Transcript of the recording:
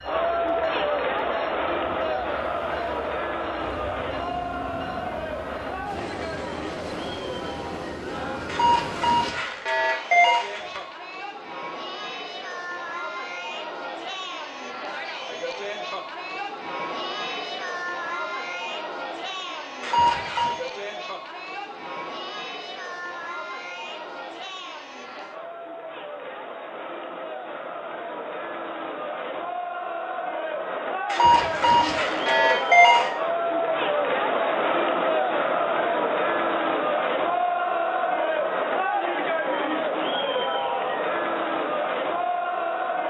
(no speech)